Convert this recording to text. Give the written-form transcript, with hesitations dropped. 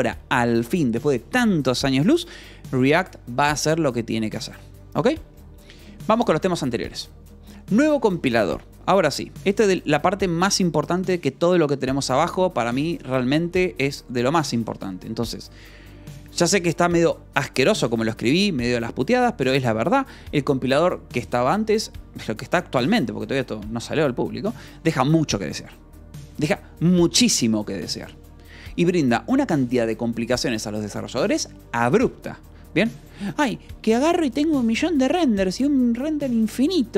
Ahora, al fin, después de tantos años luz, React va a hacer lo que tiene que hacer. ¿Ok? Vamos con los temas anteriores. Nuevo compilador. Ahora sí, esta es la parte más importante que todo lo que tenemos abajo. Para mí realmente es de lo más importante. Entonces, ya sé que está medio asqueroso como lo escribí, medio de las puteadas, pero es la verdad. El compilador que estaba antes, lo que está actualmente, porque todavía esto no salió al público, deja mucho que desear. Deja muchísimo que desear. Y brinda una cantidad de complicaciones a los desarrolladores abrupta. ¿Bien? Ay, que agarro y tengo 1 millón de renders y un render infinito.